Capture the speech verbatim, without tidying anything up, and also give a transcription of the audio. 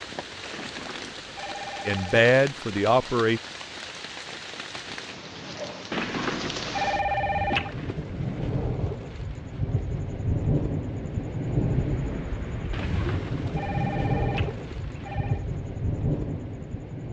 and bad for the operation.